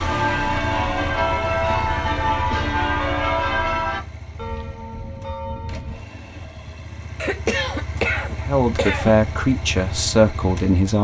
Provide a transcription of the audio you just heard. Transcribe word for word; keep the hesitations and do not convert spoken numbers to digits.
Held the fair creature circled in his